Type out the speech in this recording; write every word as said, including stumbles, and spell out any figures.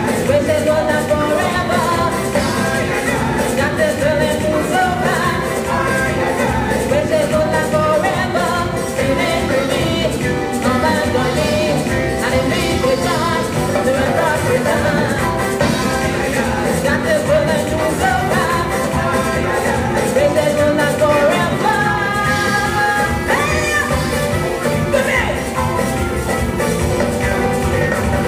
(no speech)